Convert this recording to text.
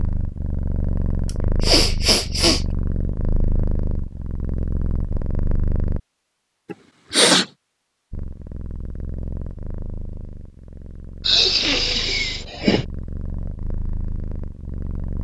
(no speech)